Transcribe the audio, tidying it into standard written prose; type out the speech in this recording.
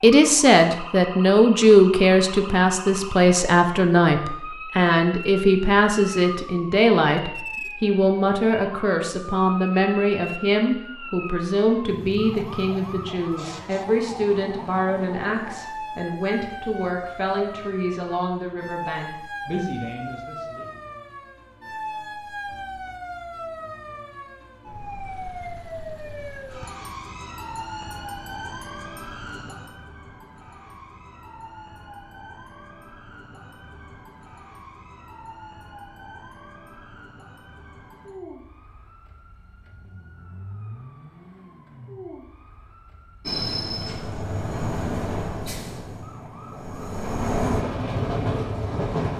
It is said that no Jew cares to pass this place after night, and if he passes it in daylight, he will mutter a curse upon the memory of him who presumed to be the king of the Jews. Every student borrowed an axe and went to work felling trees along the river bank. Busy name is this.